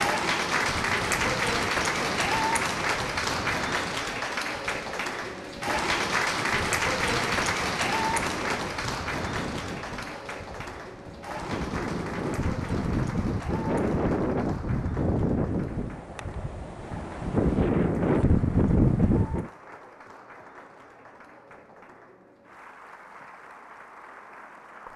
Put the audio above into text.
(no speech)